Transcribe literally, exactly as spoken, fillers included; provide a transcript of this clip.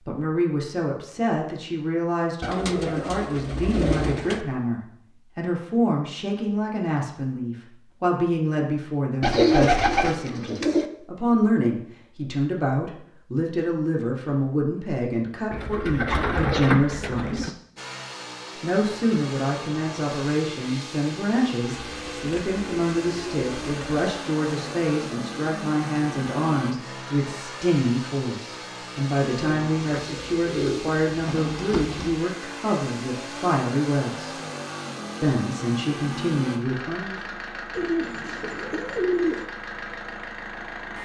But Marie was so upset that she realized only that her heart was beating like a drip hammer, and her form shaking like an aspen leaf, while being led before those august personages. Upon learning, he turned about, lifted a liver from a wooden peg, and cut for each a generous slice. No sooner would I commence operations than branches, slipping from under the stick, would brush George's face and strike my hands and arms with stinging force. And by the time we had secured the required number of grooves, we were covered with fiery welts. Thence, and she continued with her